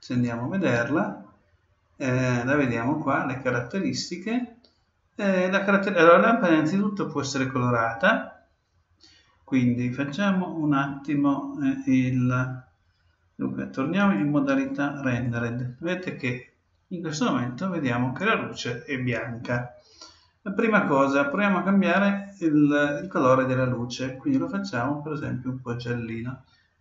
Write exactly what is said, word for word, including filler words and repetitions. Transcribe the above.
se andiamo a vederla, eh, la vediamo qua, le caratteristiche. Eh, la, caratter allora, la lampada innanzitutto può essere colorata, quindi facciamo un attimo eh, il... Dunque, torniamo in modalità rendered. Vedete che in questo momento vediamo che la luce è bianca. La prima cosa, proviamo a cambiare il, il colore della luce, quindi lo facciamo per esempio un po' giallino.